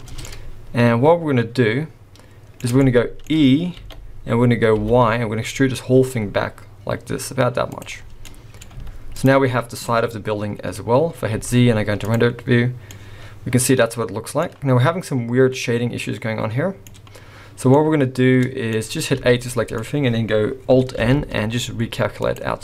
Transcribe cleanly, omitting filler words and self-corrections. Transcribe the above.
And what we're going to do is we're going to go E and we're going to go Y, and we're going to extrude this whole thing back like this, about that much. So now we have the side of the building as well. If I hit Z and I go into render view, we can see that's what it looks like. Now we're having some weird shading issues going on here. So what we're going to do is just hit A to select everything and then go Alt N and just recalculate out